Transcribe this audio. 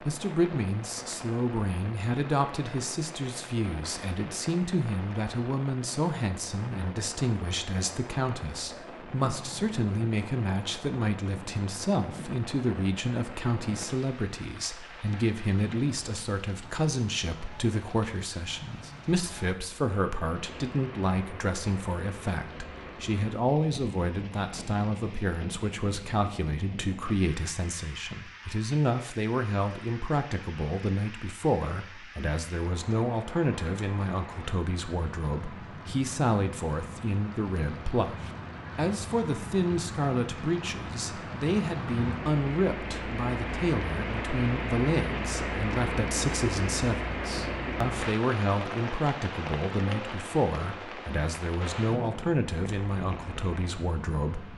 Mr. Bridmain's slow brain had adopted his sister's views, and it seemed to him that a woman so handsome and distinguished as the Countess must certainly make a match that might lift himself into the region of county celebrities, and give him at least a sort of cousinship to the Quarter Sessions. Miss Phipps, for her part, didn't like dressing for effect. She had always avoided that style of appearance which was calculated to create a sensation. It is enough they were held impracticable the night before, and as there was no alternative in my Uncle Toby's wardrobe, he sallied forth in the red plush. As for the thin scarlet breeches, they had been unripped by the tailor between the legs and left at 6s and 7s. Enough they were held impracticable the night before, and as there was no alternative in my Uncle Toby's wardrobe,